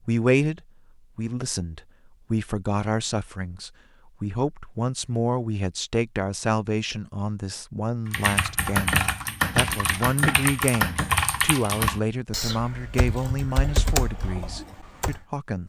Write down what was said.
We waited, we listened, we forgot our sufferings. We hoped once more we had staked our salvation on this one last gamble. That was 1 degree gain. 2 hours later, the thermometer gave only -4 degrees. Hawkins